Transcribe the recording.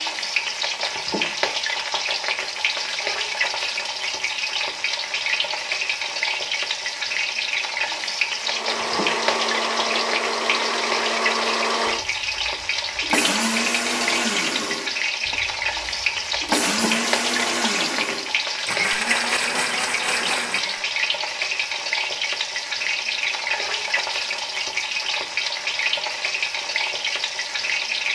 (no speech)